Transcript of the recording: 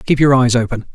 Keep your eyes open.